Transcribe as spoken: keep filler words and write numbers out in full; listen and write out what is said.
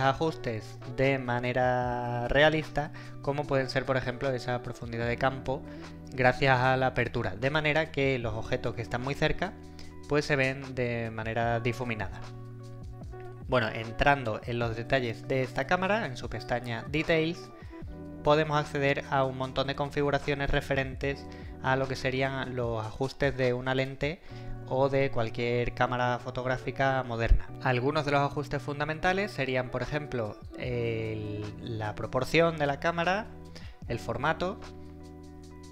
ajustes de manera realista, como pueden ser por ejemplo esa profundidad de campo gracias a la apertura, de manera que los objetos que están muy cerca pues se ven de manera difuminada. Bueno, entrando en los detalles de esta cámara, en su pestaña Details, podemos acceder a un montón de configuraciones referentes a lo que serían los ajustes de una lente o de cualquier cámara fotográfica moderna. Algunos de los ajustes fundamentales serían, por ejemplo, el, la proporción de la cámara, el formato,